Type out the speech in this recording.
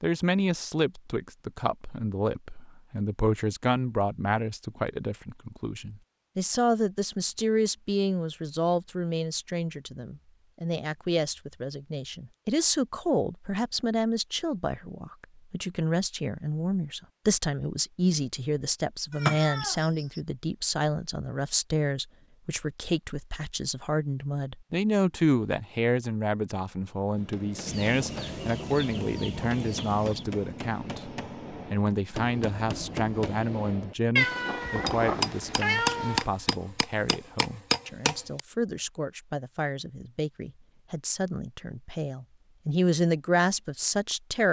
There's many a slip twixt the cup and the lip, and the poacher's gun brought matters to quite a different conclusion. They saw that this mysterious being was resolved to remain a stranger to them, and they acquiesced with resignation. It is so cold, perhaps Madame is chilled by her walk, but you can rest here and warm yourself. This time it was easy to hear the steps of a man sounding through the deep silence on the rough stairs, which were caked with patches of hardened mud. They know, too, that hares and rabbits often fall into these snares, and accordingly they turn this knowledge to good account. And when they find a half-strangled animal in the gym, they quietly dispatch, and if possible, carry it home. And still further scorched by the fires of his bakery, had suddenly turned pale, and he was in the grasp of such terror